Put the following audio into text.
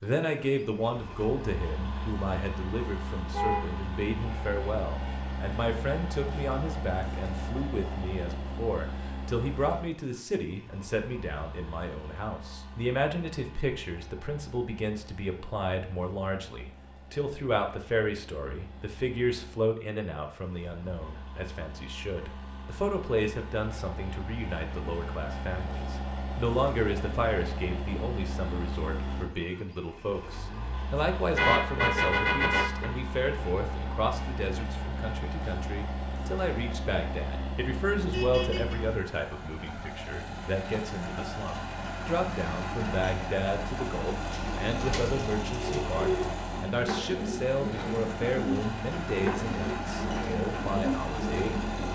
Then I gave the wand of gold to him whom I had delivered from the serpent, and bade him farewell. And my friend took me on his back and flew with me as before, till he brought me to the city and set me down in my own house. In the imaginative pictures the principle begins to be applied more largely, till throughout the fairy story the figures float in and out from the unknown, as fancies should. The photoplays have done something to reunite the lower class families. No longer is the fire escape the only summer resort for big and little folks. I likewise bought for myself a beast, and we fared forth and crossed the deserts from country to country till I reached Baghdad. It refers as well to every other type of moving picture that gets into the slum. We dropped down from Baghdad to the Gulf, and with other merchants embarked, and our ship sailed before a fair wind many days and nights, till, by Allah's aid,